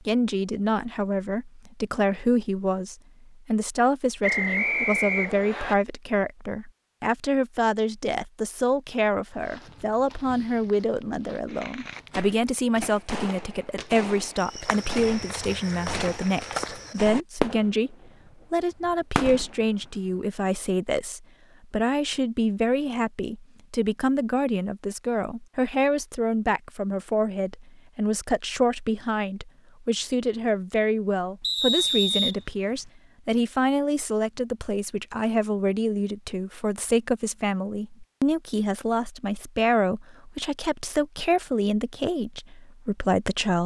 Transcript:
Genji did not, however, declare who he was, and the style of his retinue was of a very private character. After her father's death, the sole care of her fell upon her widowed mother alone. I began to see myself taking a ticket at every stop and appealing to the station master at the next. Then, said Genji, let it not appear strange to you if I say this, but I should be very happy to become the guardian of this girl. Her hair was thrown back from her forehead and was cut short behind, which suited her very well. For this reason, it appears that he finally selected the place which I have already alluded to for the sake of his family. Tanuki has lost my sparrow, which I kept so carefully in the cage, replied the child.